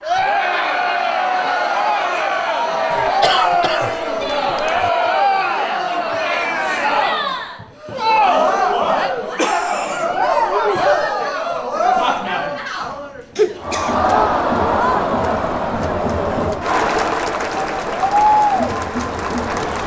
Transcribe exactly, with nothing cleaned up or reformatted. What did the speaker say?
(no speech)